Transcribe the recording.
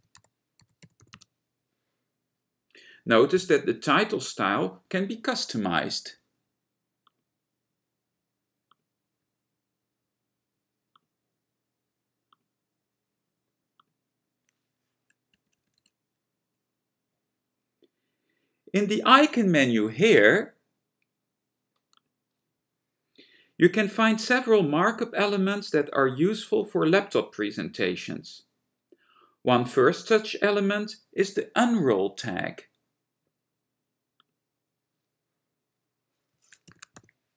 Notice that the title style can be customized. In the icon menu here, you can find several markup elements that are useful for laptop presentations. One first such element is the unroll tag.